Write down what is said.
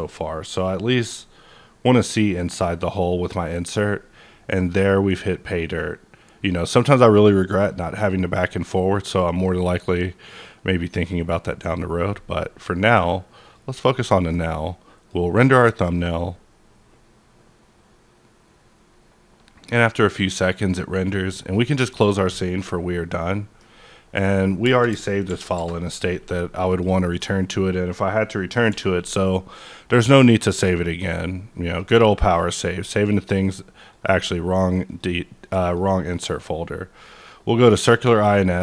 so far. So I at least want to see inside the hole with my insert, and there we've hit pay dirt. You know, sometimes I really regret not having the back and forward, so I'm more likely maybe thinking about that down the road. But for now, let's focus on the now. We'll render our thumbnail. And after a few seconds, it renders, and we can just close our scene for we are done. And we already saved this file in a state that I would want to return to it, and if I had to return to it, so there's no need to save it again. You know, good old power save, saving the things actually wrong insert folder. We'll go to circular INS.